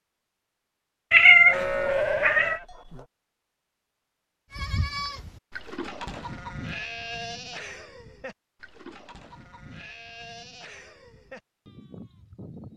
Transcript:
(no speech)